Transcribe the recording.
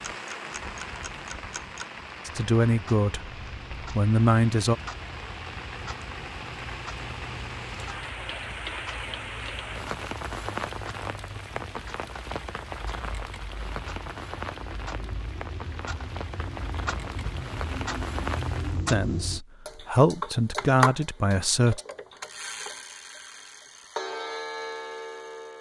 to do any good when the mind is up. Sense, helped and guarded by a certain